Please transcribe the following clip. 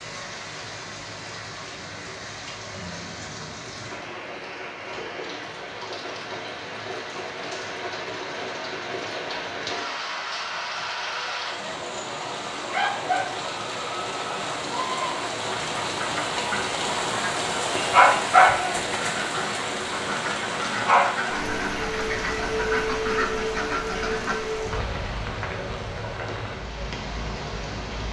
(no speech)